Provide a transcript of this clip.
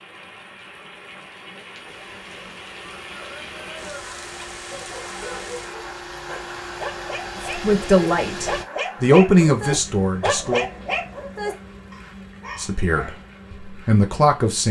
With delight. The opening of this door disappeared, and the clock of St.